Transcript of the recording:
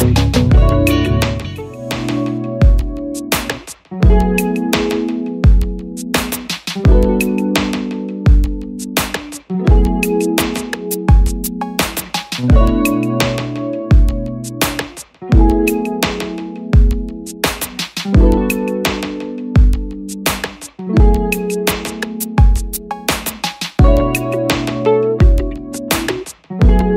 (no speech)